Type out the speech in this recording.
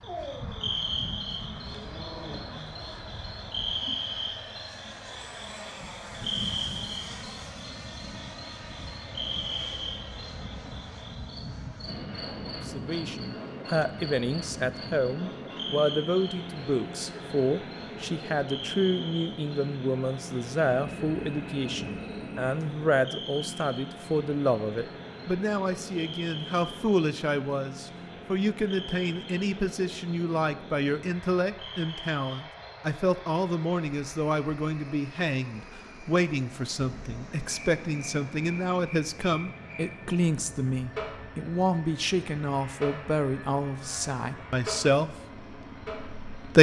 Her evenings at home were devoted to books, for she had the true New England woman's desire for education, and read or studied for the love of it. But now I see again how foolish I was, for you can attain any position you like by your intellect and talent. I felt all the morning as though I were going to be hanged, waiting for something, expecting something, and now it has come. It clings to me. It won't be shaken off or buried out of sight. Myself?